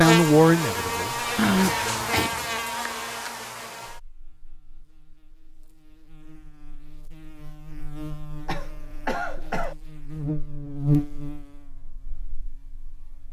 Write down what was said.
found the war inevitable.